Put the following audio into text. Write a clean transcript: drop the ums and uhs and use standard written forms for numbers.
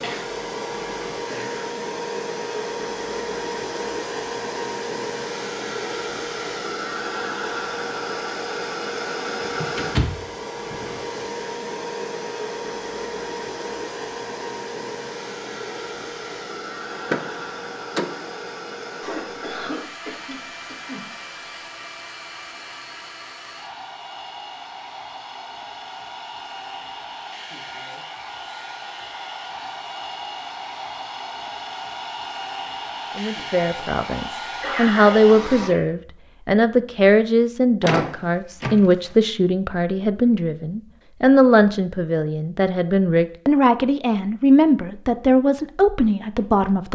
In the Bear Province, and how they were preserved, and of the carriages and dog-carts in which the shooting party had been driven, and the luncheon pavilion that had been rigged. And Raggedy Ann remembered that there was an opening at the bottom of